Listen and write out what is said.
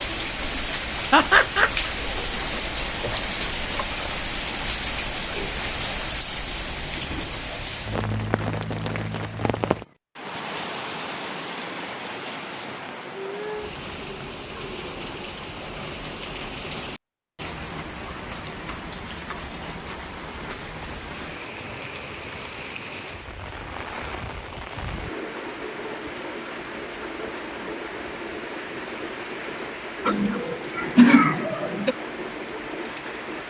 (no speech)